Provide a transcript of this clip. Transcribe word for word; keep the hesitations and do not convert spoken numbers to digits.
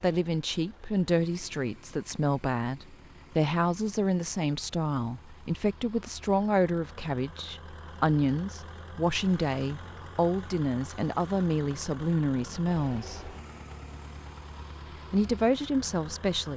They live in cheap and dirty streets that smell bad. Their houses are in the same style, infected with the strong odour of cabbage, onions, washing day, old dinners and other merely sublunary smells. And he devoted himself specially